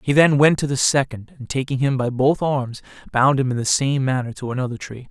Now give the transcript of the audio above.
He then went to the second, and taking him by both arms, bound him in the same manner to another tree.